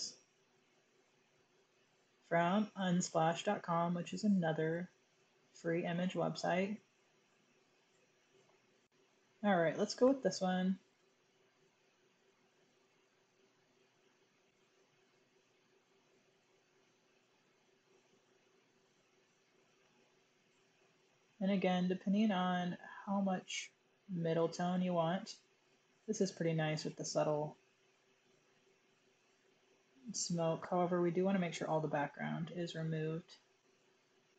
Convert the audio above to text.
from Unsplash.com, which is another free image website. All right, let's go with this one. And again, depending on how much middle tone you want, this is pretty nice with the subtle smoke. However, we do want to make sure all the background is removed.